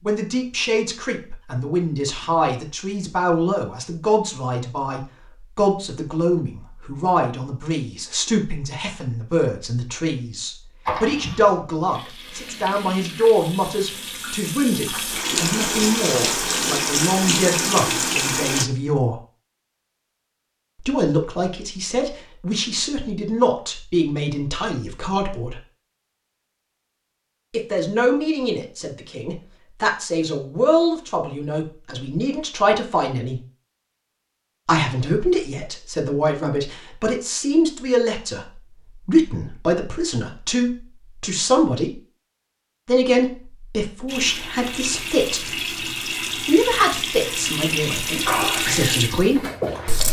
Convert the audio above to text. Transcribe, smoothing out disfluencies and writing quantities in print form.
When the deep shades creep and the wind is high, the trees bow low as the gods ride by, gods of the gloaming who ride on the breeze, stooping to heaven the birds and the trees. But each dull glug sits down by his door and mutters, "'Tis wounded, and nothing more, like the long-dead blood in days of yore." "Do I look like it?" he said, which he certainly did not, being made entirely of cardboard. "If there's no meaning in it," said the king, "that saves a world of trouble, you know, as we needn't try to find any." "I haven't opened it yet," said the White Rabbit, "but it seems to be a letter, written by the prisoner to somebody. Then again, before she had this fit." "You never had fits, my dear, I think," said to the Queen.